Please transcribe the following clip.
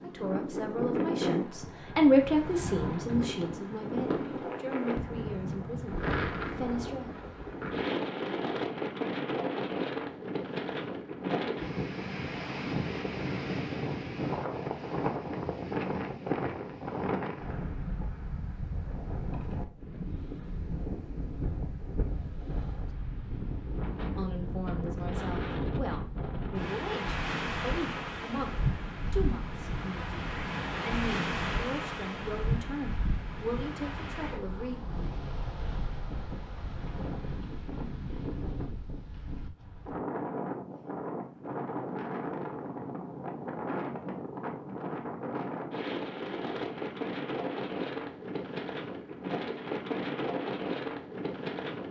I tore up several of my shirts, and ripped out the seams in the sheets of my bed during my 3 years' imprisonment at Fenestred. Uninformed as myself. Well, we will wait. A week, a month, 2 months, you will do. And maybe your strength will return. Will you take the trouble of reading me?